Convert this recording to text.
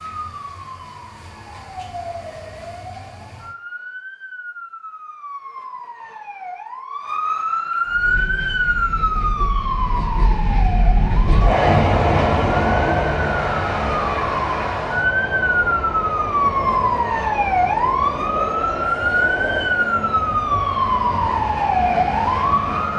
(no speech)